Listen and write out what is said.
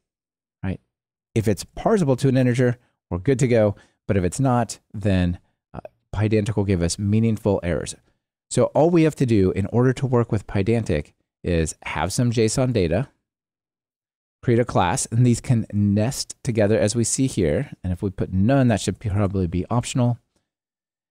right? If it's parsable to an integer, we're good to go. But if it's not, then Pydantic will give us meaningful errors. So all we have to do in order to work with Pydantic is have some JSON data, create a class, and these can nest together as we see here. And if we put none, that should probably be optional.